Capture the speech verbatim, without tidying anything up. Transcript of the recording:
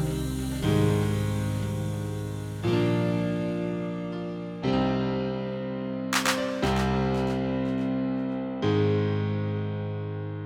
(no speech)